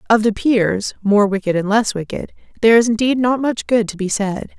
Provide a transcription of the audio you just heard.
Of the peers, more wicked and less wicked, there is indeed not much good to be said.